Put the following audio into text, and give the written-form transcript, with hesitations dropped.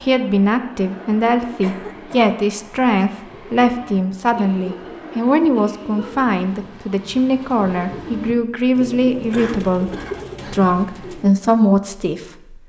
He had been active and healthy, yet his strength left him suddenly, and when he was confined to the chimney corner he grew grievously irritable, drunk, and somewhat stiff.